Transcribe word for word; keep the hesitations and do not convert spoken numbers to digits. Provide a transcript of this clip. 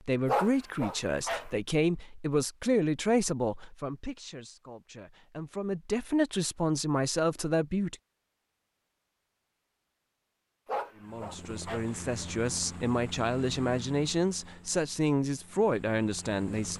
They were great creatures. They came, it was clearly traceable, from picture sculpture, and from a definite response in myself to their beauty. Monstrous or incestuous in my childish imaginations. Such things as Freud, I understand, they